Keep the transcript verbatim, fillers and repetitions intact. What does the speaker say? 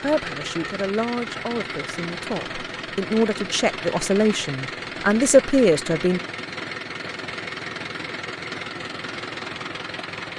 Her parachute had a large orifice in the top in order to check the oscillation, and this appears to have been